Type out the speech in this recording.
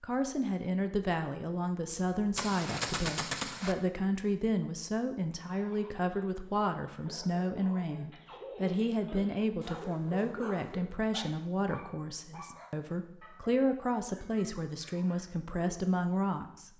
Carson had entered the valley along the southern side of the bay, but the country then was so entirely covered with water from snow and rain that he had been able to form no correct impression of water courses. Clear across a place where the stream was compressed among rocks,